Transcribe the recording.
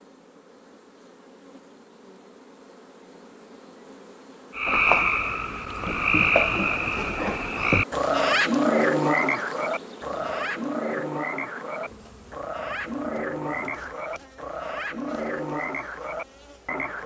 (no speech)